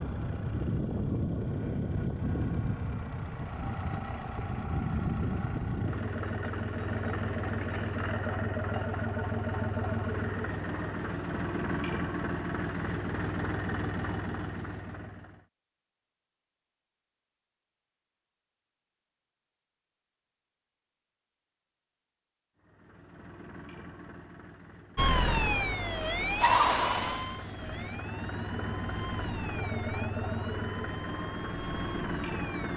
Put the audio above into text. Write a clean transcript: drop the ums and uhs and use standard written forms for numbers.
(no speech)